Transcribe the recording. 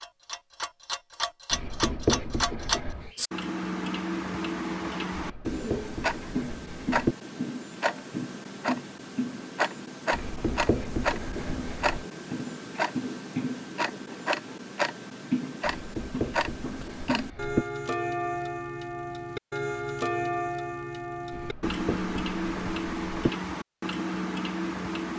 (no speech)